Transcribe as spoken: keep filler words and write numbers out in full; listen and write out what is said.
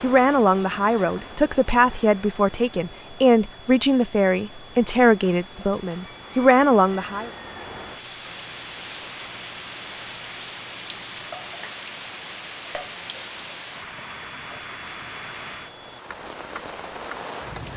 He ran along the high road, took the path he had before taken, and, reaching the ferry, interrogated the boatman. He ran along the high road.